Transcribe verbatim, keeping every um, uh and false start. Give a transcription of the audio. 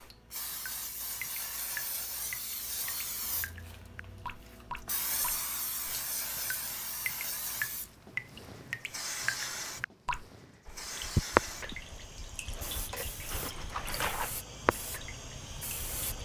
(no speech)